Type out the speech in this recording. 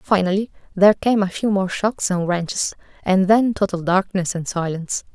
Finally, there came a few more shocks and wrenches, and then total darkness and silence.